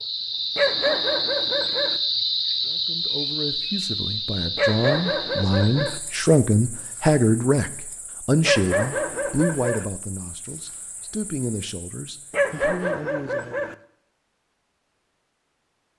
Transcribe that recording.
Welcomed over effusively by a drawn, lined, shrunken, haggard wreck, unshaven, blue-white about the nostrils, stooping in the shoulders, and peering over his eyes.